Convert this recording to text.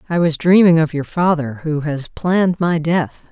I was dreaming of your father, who has planned my death.